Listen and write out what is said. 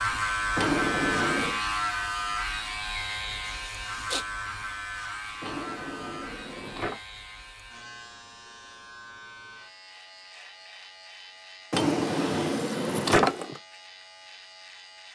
(no speech)